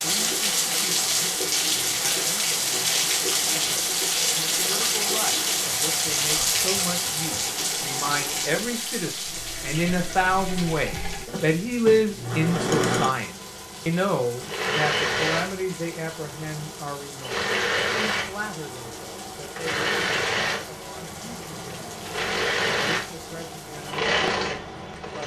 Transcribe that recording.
Which they make so much use, reminds every citizen, and in 1,000 ways, that he lives in society. They know that the calamities they apprehend are remote. They flatter themselves that they will be upon future generations.